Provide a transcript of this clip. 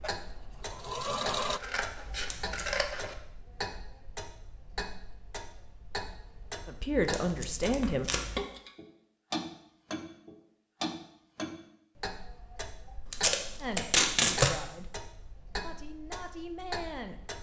Appear to understand him. And he cried, "Naughty, naughty man!